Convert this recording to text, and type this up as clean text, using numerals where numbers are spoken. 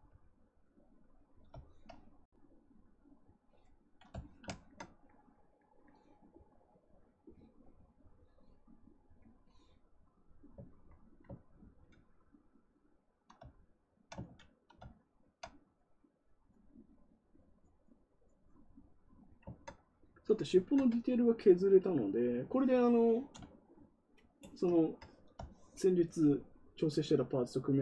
さて、尻尾のディテールが削れたので、これでその先日調整してたパーツと組み